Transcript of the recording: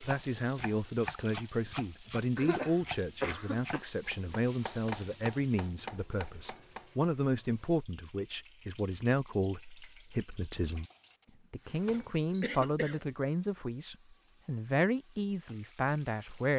That is how the Orthodox clergy proceed, but indeed all churches without exception avail themselves of every means for the purpose, one of the most important of which is what is now called hypnotism. The king and queen follow the little grains of wheat, and very easily find out where